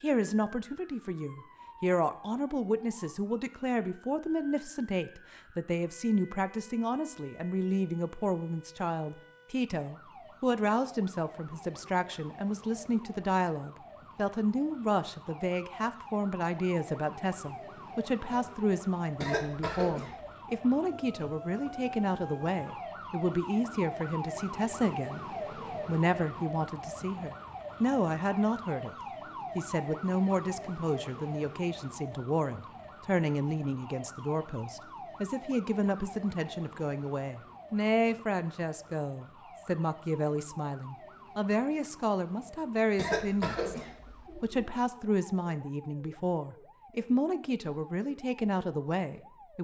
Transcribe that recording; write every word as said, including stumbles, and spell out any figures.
Here is an opportunity for you. Here are honorable witnesses who will declare before the Magnificent Eight that they have seen you practicing honestly and relieving a poor woman's child." Tito, who had roused himself from his abstraction and was listening to the dialogue, felt a new rush of the vague, half-formed ideas about Tessa, which had passed through his mind the evening before. If Monna Ghita were really taken out of the way, it would be easier for him to see Tessa again, whenever he wanted to see her. "No, I had not heard it," he said with no more discomposure than the occasion seemed to warrant, turning and leaning against the doorpost, as if he had given up his intention of going away. "Nay, Francesco," said Machiavelli, smiling, "a various scholar must have various opinions," which had passed through his mind the evening before. If Monna Ghita were really taken out of the way,